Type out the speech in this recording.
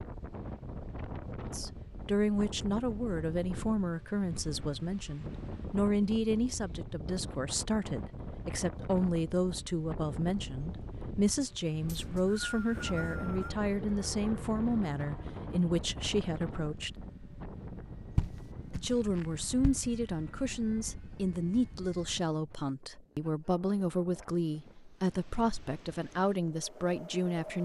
during which not a word of any former occurrences was mentioned, nor indeed any subject of discourse started, except only those two above mentioned, Mrs. James rose from her chair and retired in the same formal manner in which she had approached. The children were soon seated on cushions in the neat little shallow punt. They were bubbling over with glee at the prospect of an outing this bright June afternoon.